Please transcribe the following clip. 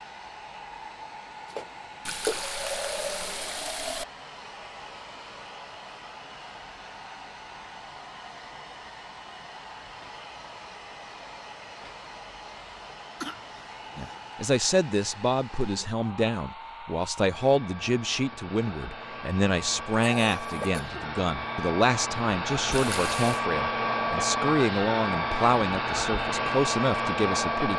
As I said this, Bob put his helm down, whilst I hauled the jib sheet to windward, and then I sprang aft again to the gun, for the last time just short of our taffrail, and scurrying along and plowing up the surface close enough to give us a pretty